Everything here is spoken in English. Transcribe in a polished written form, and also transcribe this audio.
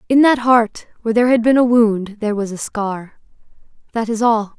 In that heart, where there had been a wound, there was a scar. That is all.